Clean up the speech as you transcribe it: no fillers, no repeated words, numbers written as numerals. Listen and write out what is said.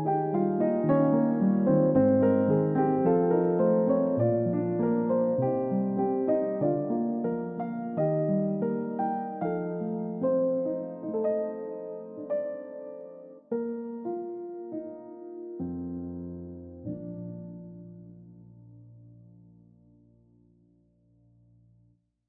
(no speech)